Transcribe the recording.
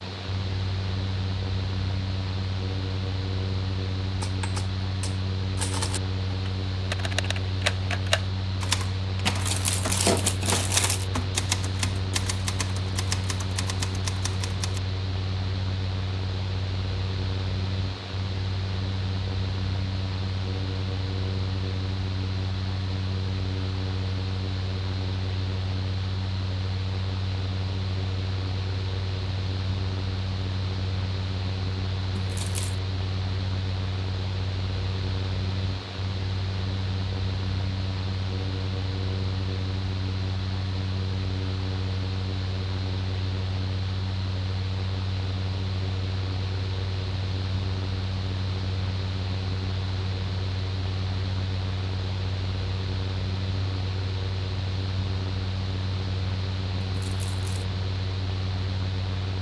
(no speech)